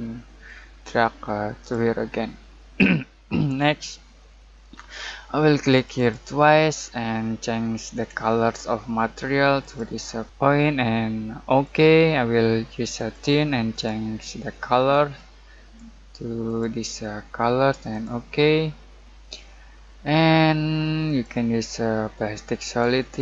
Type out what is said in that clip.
track to here again. Next, I will click here twice and change the colors of material to this point, and okay, I will use a tint and change the color to this color, and okay, and you can use plastic solid